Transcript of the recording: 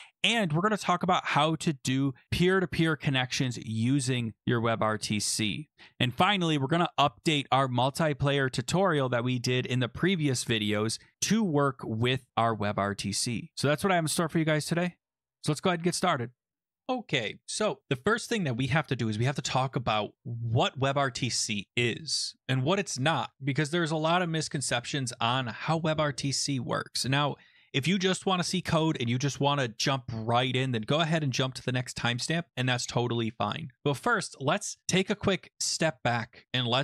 And we're going to talk about how to do peer-to-peer connections using your WebRTC. And finally, we're going to update our multiplayer tutorial that we did in the previous videos to work with our WebRTC. So that's what I have in store for you guys today. So let's go ahead and get started. Okay, so the first thing that we have to do is we have to talk about what WebRTC is and what it's not, because there's a lot of misconceptions on how WebRTC works. Now, if you just want to see code and you just want to jump right in, then go ahead and jump to the next timestamp, and that's totally fine. But first, let's take a quick step back and let's